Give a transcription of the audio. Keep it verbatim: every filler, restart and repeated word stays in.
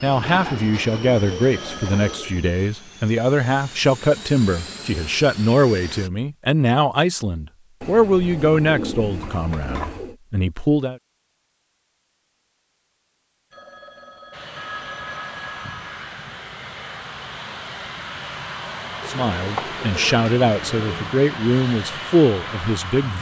Now half of you shall gather grapes for the next few days, and the other half shall cut timber. She has shut Norway to me, and now Iceland. Where will you go next, old comrade?" And he pulled out. Smiled and shouted out so that the great room was full of his big